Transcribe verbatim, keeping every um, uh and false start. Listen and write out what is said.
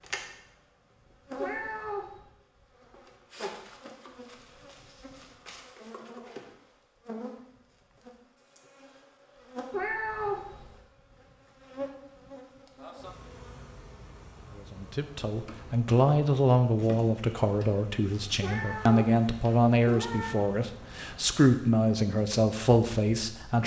On tiptoe and glided along the wall of the corridor to his chamber, and again to put on airs before it, scrutinising herself full face and